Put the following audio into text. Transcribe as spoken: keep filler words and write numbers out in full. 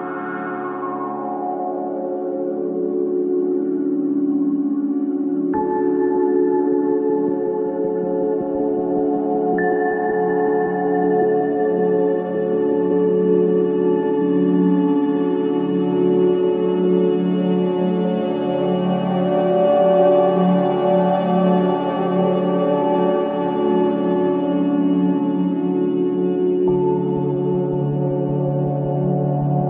(no speech)